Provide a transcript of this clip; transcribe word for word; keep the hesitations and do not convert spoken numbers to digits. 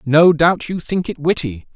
No doubt you think it witty.